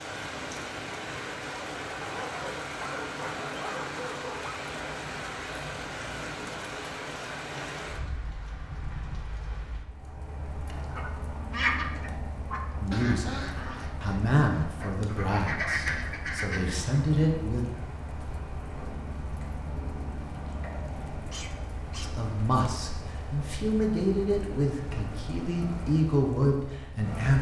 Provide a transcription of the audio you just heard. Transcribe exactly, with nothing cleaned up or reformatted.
Music, a man for the brides, so they scented it with of musk and fumigated it with Kakili, eaglewood, and